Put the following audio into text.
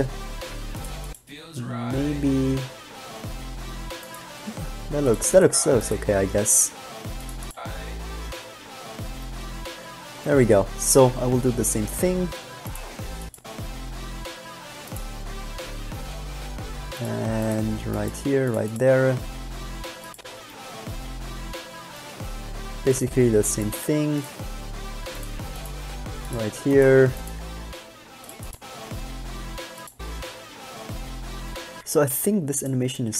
Maybe that looks okay, I guess. There we go. So I will do the same thing. And right here, right there. Basically the same thing. Right here. So I think this animation is